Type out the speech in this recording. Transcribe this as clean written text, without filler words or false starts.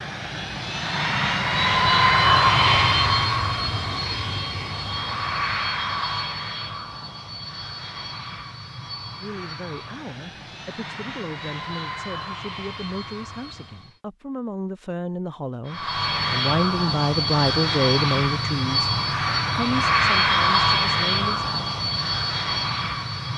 Really the very hour at which the little old gentleman had said he should be at the notary's house again. Up from among the fern in the hollow, and winding by the bridal road among the trees, comes sometimes to this lonely spot.